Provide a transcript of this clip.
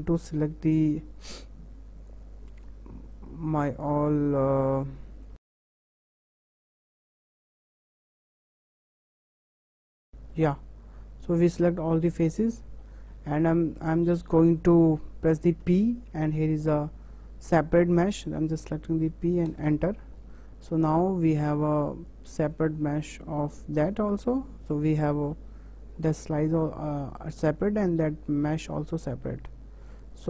to select the my all so we select all the faces, and I'm just going to press the P, and here is a separate mesh. I'm just selecting the P and enter. So now we have a separate mesh of that also. So we have that slice separate and that mesh also separate. So